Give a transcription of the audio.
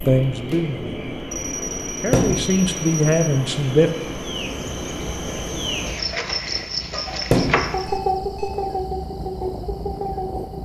things do. Harry seems to be having some difficulty.